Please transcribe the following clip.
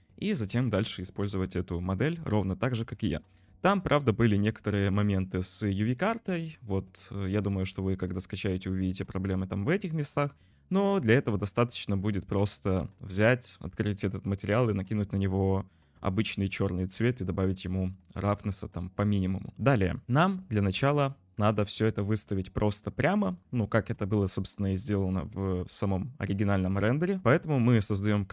и затем дальше использовать эту модель ровно так же, как и я. Там, правда, были некоторые моменты с UV-картой, вот я думаю, что вы, когда скачаете, увидите проблемы там в этих местах, но для этого достаточно будет просто взять, открыть этот материал и накинуть на него обычный черный цвет и добавить ему рафнесса там по минимуму. Далее, нам для начала надо все это выставить просто прямо, ну как это было, собственно, и сделано в самом оригинальном рендере, поэтому мы создаем